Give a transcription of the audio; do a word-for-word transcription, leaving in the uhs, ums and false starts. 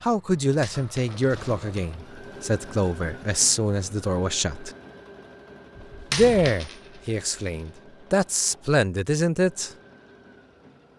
"How could you let him take your clock again?" said Clover as soon as the door was shut. "There!" he exclaimed. "That's splendid, isn't it?"